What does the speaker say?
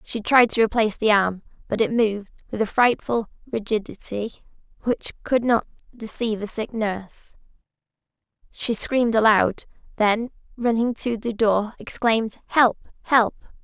She tried to replace the arm, but it moved with a frightful rigidity which could not deceive a sick nurse. She screamed aloud, then, running to the door, exclaimed, "Help! Help!"